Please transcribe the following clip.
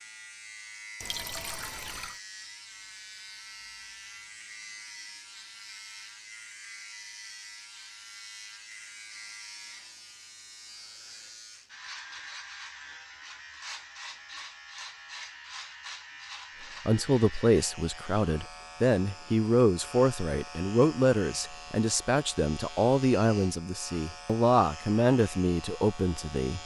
Until the place was crowded. Then he rose forthright, and wrote letters, and dispatched them to all the islands of the sea. Allah commandeth me to open to thee.